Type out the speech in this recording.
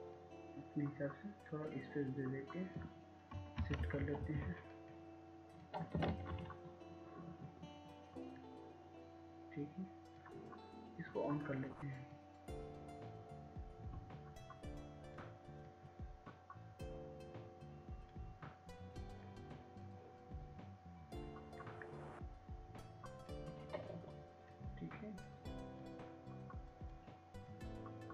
अपने हिसाब से थोड़ा स्पेस दे देके सेट कर लेते हैं। ठीक है, इसको ऑन कर लेते हैं। ठीक है,